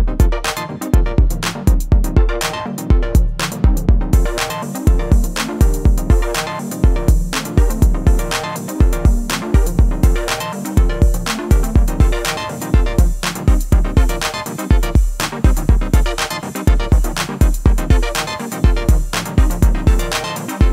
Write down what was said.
(no speech)